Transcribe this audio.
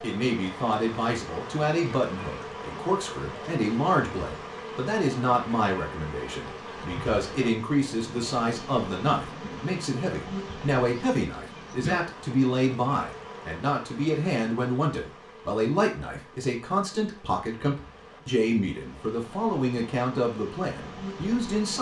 It may be thought advisable to add a button hook, a corkscrew, and a large blade, but that is not my recommendation, because it increases the size of the knife, makes it heavy. Now a heavy knife is apt to be laid by, and not to be at hand when wanted, while a light knife is a constant pocket J. Meaden for the following account of the plan used in